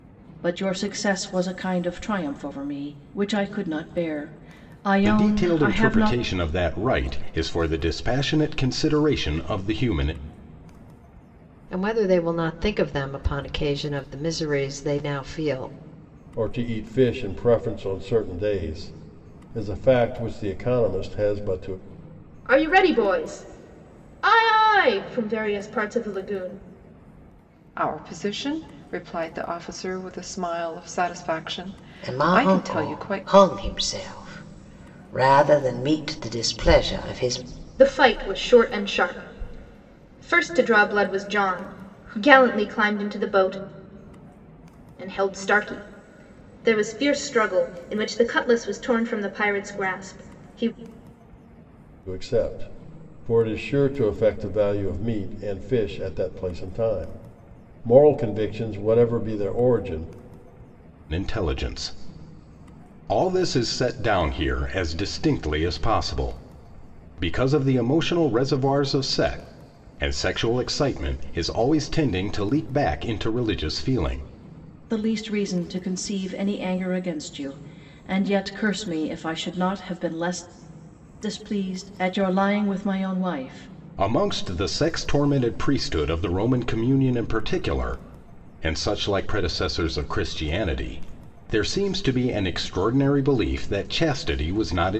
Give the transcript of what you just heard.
But your success was a kind of triumph over me, which I could not bear. The detailed interpretation of that right is for the dispassionate consideration of the human. And whether they will not think of them upon occasion of the miseries they now feel, or to eat fish in preference on certain days, is a fact which the economist has but to... Are you ready, boys? Aye, aye, from various parts of the lagoon. Our position, replied the officer with a smile of satisfaction. And my uncle hung himself, rather than meet the displeasure of his... The fight was short and sharp. First to draw blood was John, who gallantly climbed into the boat and held Starkey. There was fierce struggle, in which the cutlass was torn from the pirate's grasp. To accept, for it is sure to affect the value of meat and fish at that place and time. Moral convictions, whatever be their origin. Intelligence. All this is set down here as distinctly as possible. Because of the emotional reservoirs of sex, and sexual excitement is always tending to leak back into religious feeling. The least reason to conceive any anger against you, and yet curse me if I should not have been less displeased at your lying with my own wife. Amongst the sex-tormented priesthood of the Roman communion in particular, and such like predecessors of Christianity, there seems to be an extraordinary belief that chastity was not